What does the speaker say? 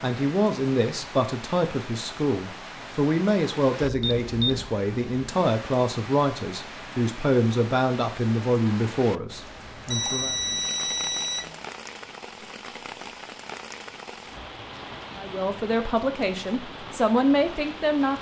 and he was in this but a type of his school, for we may as well designate in this way the entire class of writers whose poems are bound up in the volume before us, and throughout. I will for their publication. Someone may think them not